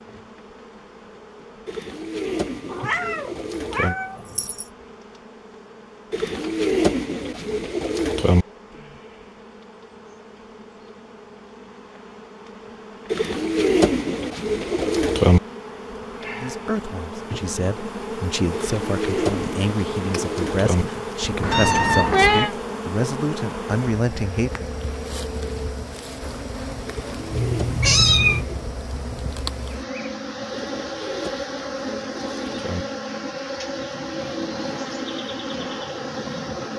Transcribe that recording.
These earthworms, she said, when she had so far controlled the angry heavings of her breast, she compressed herself to speak, resolute and unrelenting hatred.